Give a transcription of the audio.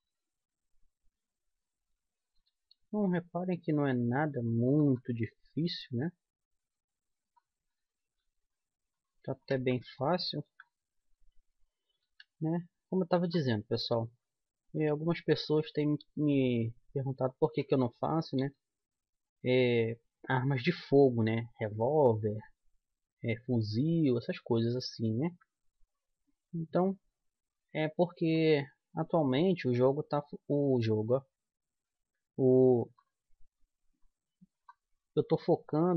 Bom, reparem que não é nada muito difícil, né? Tá até bem fácil, né? Como eu estava dizendo, pessoal, algumas pessoas têm me perguntado por que eu não faço, né? Armas de fogo, né? Revólver, fuzil, essas coisas assim, né? Então, é porque atualmente o jogo tá... eu tô focando